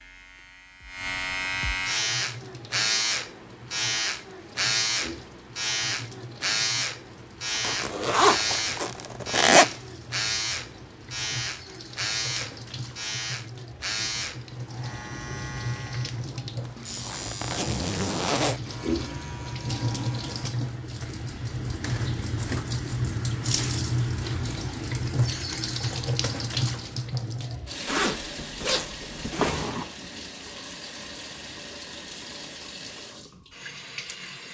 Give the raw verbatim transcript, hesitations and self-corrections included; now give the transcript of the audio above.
(no speech)